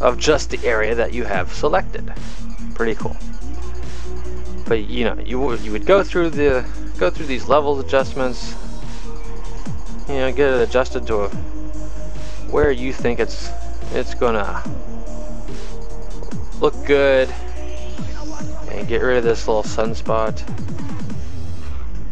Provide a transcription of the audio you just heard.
of just the area that you have selected. Pretty cool. But you know, you would go through these level adjustments, you know, get it adjusted to where you think it's gonna look good, and get rid of this little sunspot.